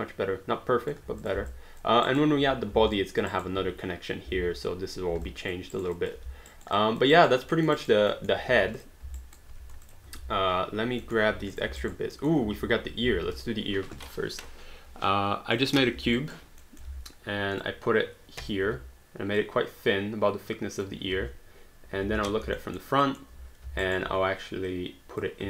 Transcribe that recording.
much better. Not perfect, but better. And when we add the body, it's going to have another connection here, so this will be changed a little bit. But yeah, that's pretty much the head. Let me grab these extra bits. Ooh, we forgot the ear. Let's do the ear first. I just made a cube and I put it here. I made it quite thin, about the thickness of the ear. And then I'll look at it from the front and I'll actually put it